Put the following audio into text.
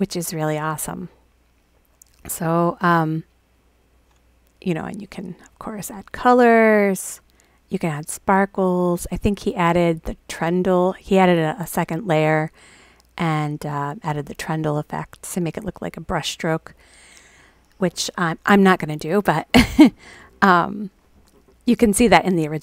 which is really awesome. So, you know, and you can, of course, add colors. You can add sparkles. I think he added the trundle. He added a second layer and added the trundle effect to make it look like a brush stroke, which I'm not going to do, but you can see that in the original